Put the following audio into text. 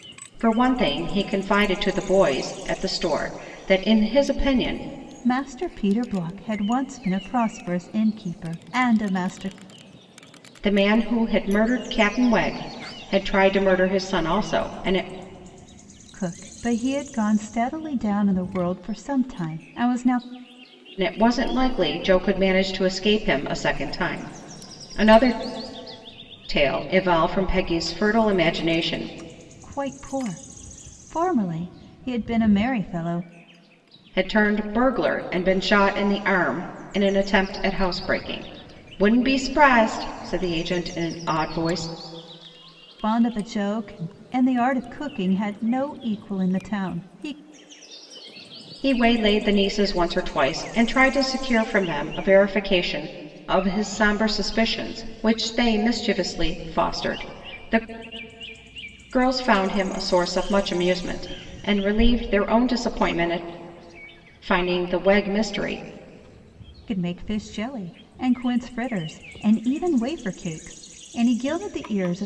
For one thing, he confided to the boys at the store that, in his opinion, Master Peter Bloch had once been a prosperous innkeeper and a master. The man who had murdered Captain Wegg had tried to murder his son also, Cook, but he had gone steadily down in the world for some time, and was now... And it wasn't likely Joe could manage to escape him a second time. Another tale evolved from Peggy's fertile imagination. Quite poor. Formerly, he had been a merry fellow. Had turned burglar and been shot in the arm in an attempt at housebreaking. Wouldn't be surprised, said the agent in an odd voice. Fond of a joke, and the art of cooking had no equal in the town. He waylaid the nieces once or twice and tried to secure from them a verification of his somber suspicions, which they mischievously fostered. The girls found him a source of much amusement, and relieved their own disappointment at finding the Wegg mystery. He could make fish jelly, and quince fritters, and even wafer cakes, and he gilded the ears of